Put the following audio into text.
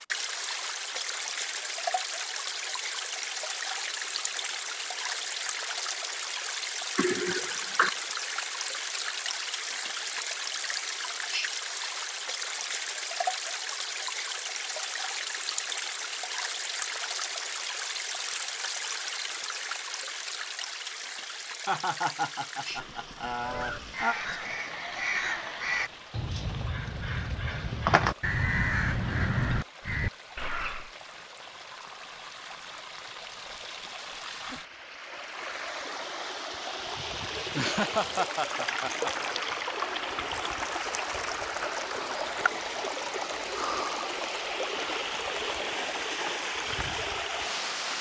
(no speech)